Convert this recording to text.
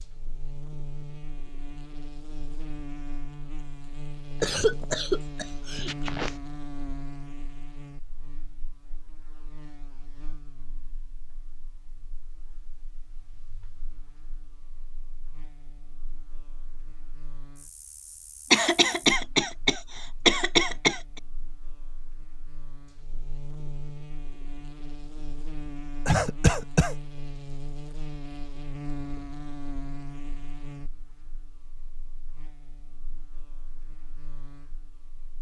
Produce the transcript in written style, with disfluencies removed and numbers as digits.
(no speech)